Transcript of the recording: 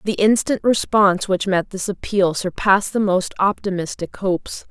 The instant response which met this appeal surpassed the most optimistic hopes.